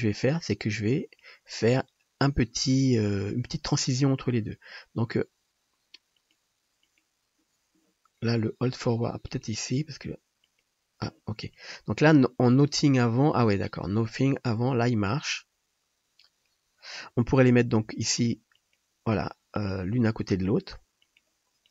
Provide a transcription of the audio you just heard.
je vais faire, c'est que je vais faire une petite transition entre les deux. Donc là, le hold forward, peut-être ici, parce que ah, ok. Donc là, en nothing avant, ah ouais, d'accord, nothing avant, là, il marche. On pourrait les mettre donc ici, voilà, l'une à côté de l'autre.